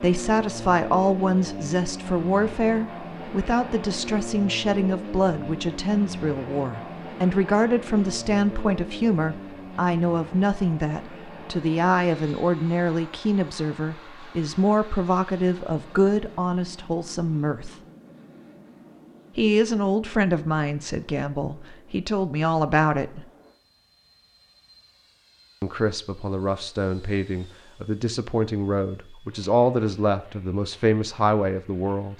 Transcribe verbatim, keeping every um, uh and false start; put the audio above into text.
They satisfy all one's zest for warfare without the distressing shedding of blood which attends real war. And regarded from the standpoint of humor, I know of nothing that, to the eye of an ordinarily keen observer, is more provocative of good, honest, wholesome mirth. "He is an old friend of mine," said Gamble. "He told me all about it." Crisp upon the rough stone paving of the disappointing road, which is all that is left of the most famous highway of the world.